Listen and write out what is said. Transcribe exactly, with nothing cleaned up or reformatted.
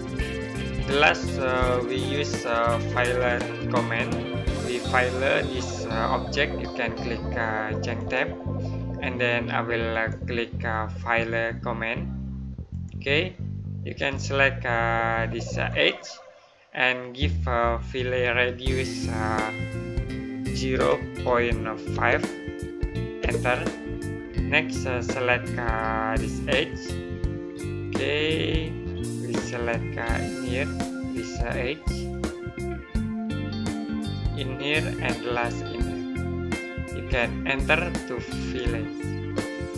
Last, uh, we use uh, filer command. The filer is uh, object. You can click uh, change tab, and then I will uh, click uh, filer command. Okay, you can select uh, this uh, edge and give uh, fillet radius uh, zero point five. Enter. Next, uh, select uh, this edge. Okay, we select uh, here this uh, edge in here and last in here. You can enter to fillet.